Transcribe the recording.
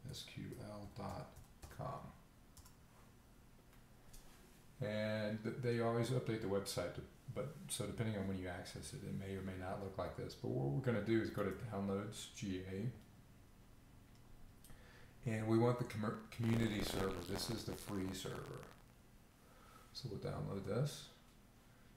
And they always update the website, so depending on when you access it, it may or may not look like this. But what we're going to do is go to Downloads, GA, and we want the community server. This is the free server. So we'll download this.